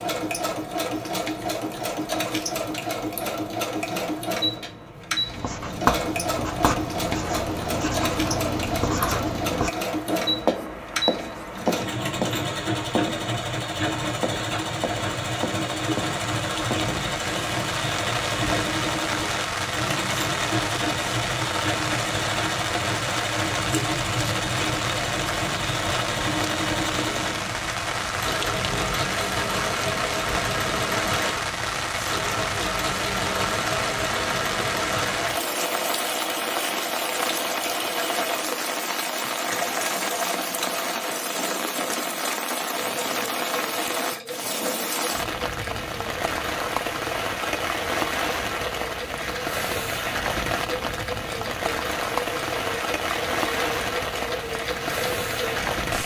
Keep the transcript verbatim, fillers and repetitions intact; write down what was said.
(no speech)